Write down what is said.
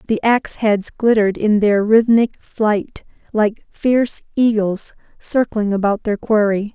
The axe heads glittered in their rhythmic flight, like fierce eagles circling about their quarry.